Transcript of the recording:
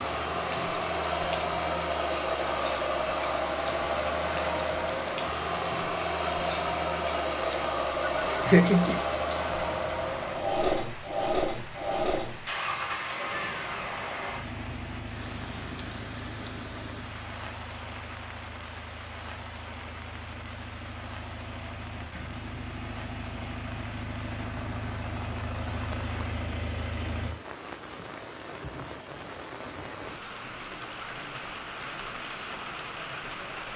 (no speech)